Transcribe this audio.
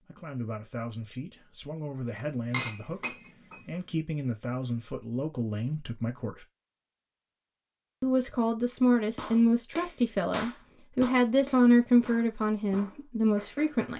I climbed about 1,000 feet, swung over the headlands of the hook, and keeping in the 1,000-foot local lane, took my course. Who was called the smartest and most trusty fellow, who had this honor conferred upon him the most frequently.